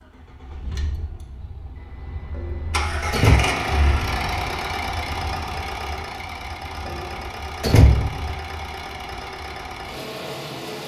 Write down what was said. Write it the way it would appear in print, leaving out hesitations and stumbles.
(no speech)